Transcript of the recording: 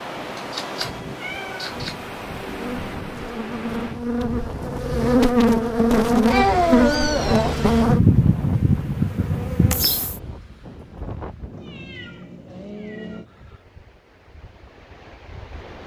(no speech)